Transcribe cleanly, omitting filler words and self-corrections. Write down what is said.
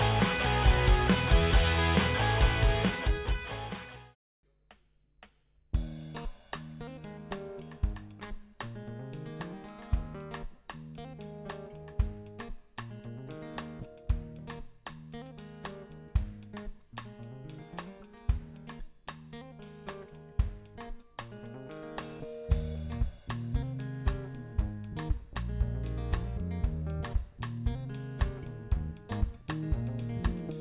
(no speech)